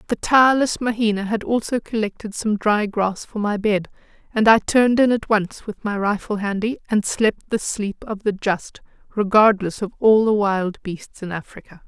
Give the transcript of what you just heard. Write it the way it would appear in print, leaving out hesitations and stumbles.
The tireless Mahina had also collected some dry grass for my bed, and I turned in at once with my rifle handy and slept the sleep of the just, regardless of all the wild beasts in Africa.